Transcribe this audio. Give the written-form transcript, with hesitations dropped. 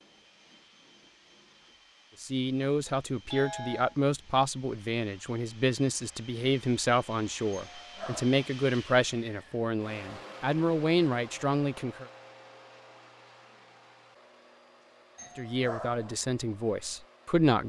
The sea knows how to appear to the utmost possible advantage when his business is to behave himself on shore and to make a good impression in a foreign land. Admiral Wainwright strongly concurred. After year without a dissenting voice, could not